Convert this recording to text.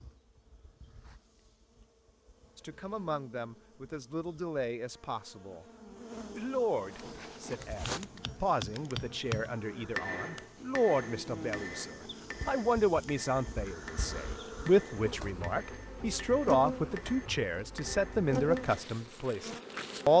to come among them with as little delay as possible. "Lord," said Adam, pausing with a chair under either arm. "Lord, Mr. Bellew, sir, I wonder what Miss Anthea will say." With which remark, he strode off with the 2 chairs to set them in their accustomed places. All